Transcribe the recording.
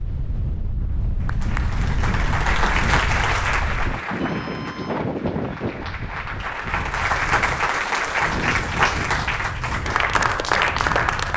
(no speech)